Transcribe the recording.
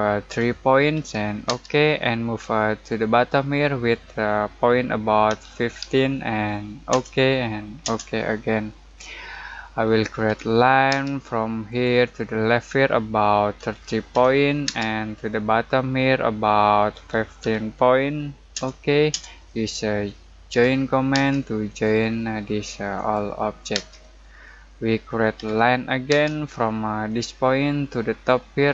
3 points, and OK, and move to the bottom here with point about 15, and OK, and OK again. I will create line from here to the left here about 30 point, and to the bottom here about 15 point. OK, use a join command to join this all object. We create line again from this point to the top here